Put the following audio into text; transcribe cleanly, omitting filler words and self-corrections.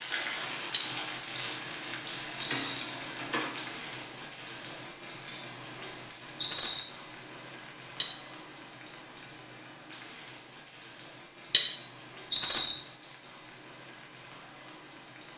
(no speech)